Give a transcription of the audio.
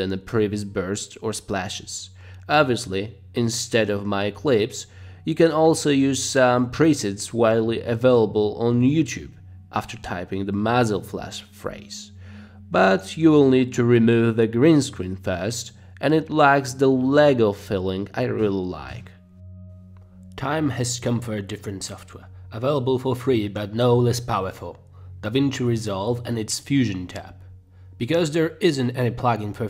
than the previous bursts or splashes. Obviously, instead of my clips, you can also use some presets widely available on YouTube after typing the muzzle flash phrase. But you will need to remove the green screen first, and it lacks the Lego feeling I really like. Time has come for a different software, available for free but no less powerful, DaVinci Resolve and its Fusion tab. Because there isn't any plugin for